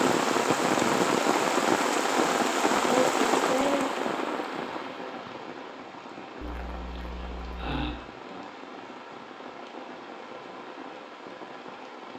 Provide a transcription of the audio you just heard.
(no speech)